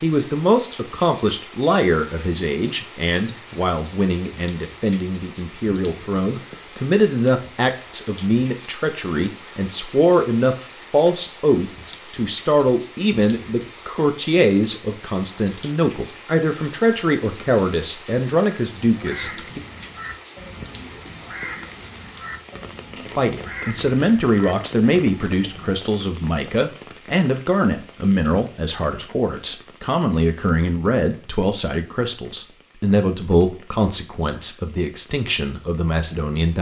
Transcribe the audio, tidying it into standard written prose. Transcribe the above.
He was the most accomplished liar of his age, and, while winning and defending the imperial throne, committed enough acts of mean treachery and swore enough false oaths to startle even the courtiers of Constantinople. Either from treachery or cowardice, Andronicus Ducas fighting. In sedimentary rocks there may be produced crystals of mica and of garnet, a mineral as hard as quartz, commonly occurring in red 12-sided crystals. Inevitable consequence of the extinction of the Macedonian